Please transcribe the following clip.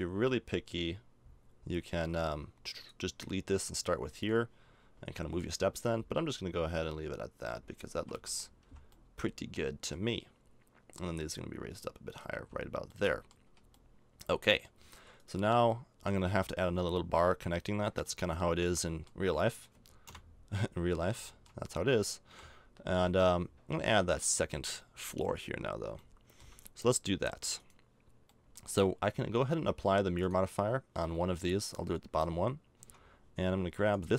you're really picky, you can just delete this and start with here and kind of move your steps then. But I'm just going to go ahead and leave it at that because that looks pretty good to me. And then these are going to be raised up a bit higher right about there. Okay, so now I'm going to have to add another little bar connecting that. That's kind of how it is in real life. In real life, that's how it is. And I'm going to add that second floor here now though. So let's do that. So I can go ahead and apply the mirror modifier on one of these. I'll do it the bottom one. And I'm going to grab this